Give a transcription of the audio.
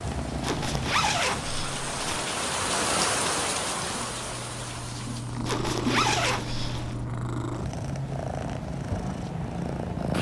(no speech)